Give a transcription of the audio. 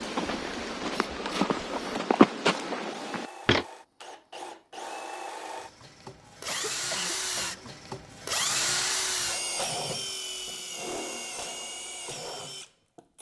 (no speech)